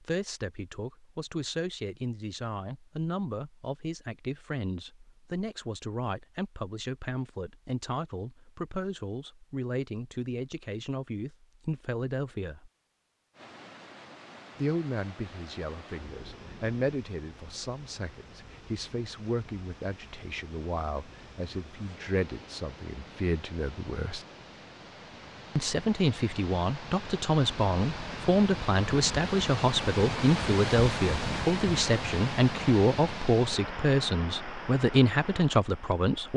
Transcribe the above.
First step he took was to associate in the design a number of his active friends. The next was to write and publish a pamphlet entitled Proposals Relating to the Education of Youth in Philadelphia. The old man bit his yellow fingers and meditated for some seconds, his face working with agitation the while, as if he dreaded something and feared to know the worst. In 1751, Dr. Thomas Bond formed a plan to establish a hospital in Philadelphia for the reception and cure of poor sick persons, whether inhabitants of the province